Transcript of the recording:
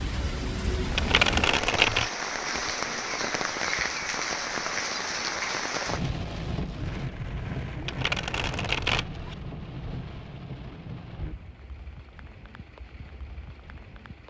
(no speech)